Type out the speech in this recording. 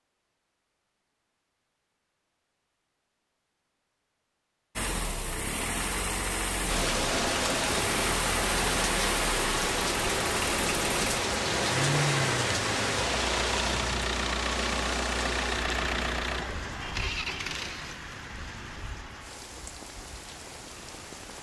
(no speech)